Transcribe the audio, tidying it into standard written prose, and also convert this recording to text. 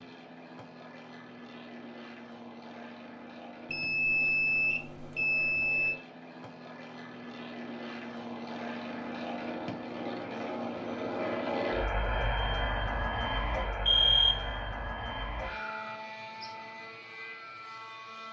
(no speech)